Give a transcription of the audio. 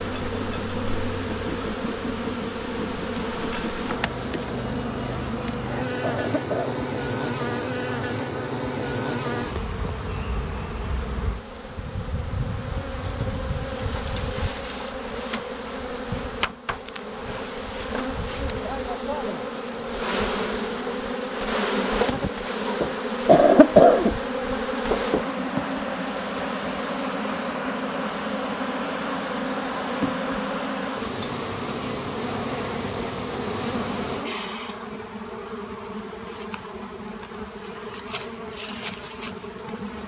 (no speech)